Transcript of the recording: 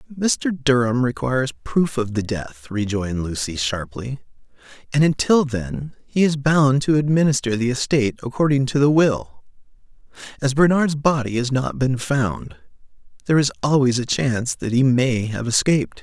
Mr. Durham requires proof of the death, rejoined Lucy sharply. And until then, he is bound to administer the estate according to the will. As Bernard's body has not been found, there is always a chance that he may have escaped.